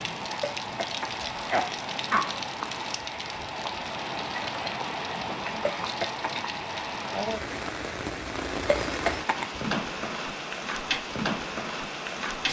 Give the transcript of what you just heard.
(no speech)